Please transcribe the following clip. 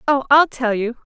Oh, I'll tell you.